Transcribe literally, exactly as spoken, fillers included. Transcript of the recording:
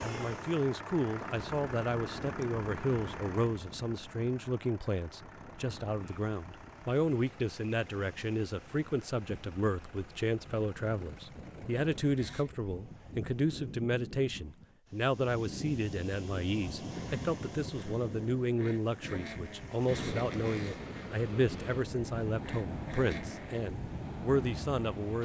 As my feelings cooled, I saw that I was stepping over hills or rows of some strange-looking plants just out of the ground. My own weakness in that direction is a frequent subject of mirth with chance fellow travelers. The attitude is comfortable and conducive to meditation, and now that I was seated and at my ease, I felt that this was one of the New England luxuries which, almost without knowing it, I had missed ever since I left home, a prince, and worthy son of a worthy